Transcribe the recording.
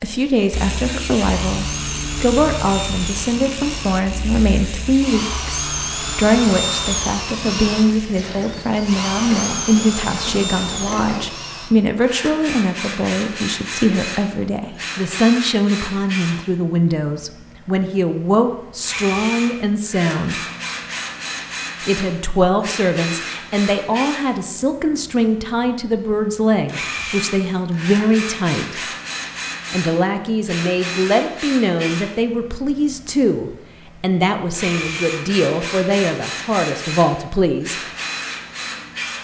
A few days after her arrival, Gilbert Osmond descended from Florence and remained 3 weeks, during which the fact of her being with his old friend Madame Mille in whose house she had gone to lodge made it virtually inevitable he should see her every day. The sun shone upon him through the windows when he awoke strong and sound. It had 12 servants, and they all had a silken string tied to the bird's leg, which they held very tight. And the lackeys and maids let it be known that they were pleased too, and that was saying a good deal, for they are the hardest of all to please.